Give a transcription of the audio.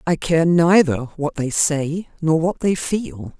I care neither what they say nor what they feel.